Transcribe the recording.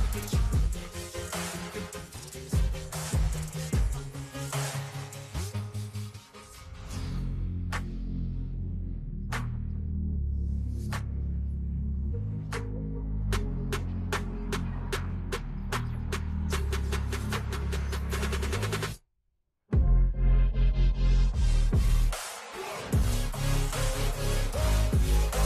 (no speech)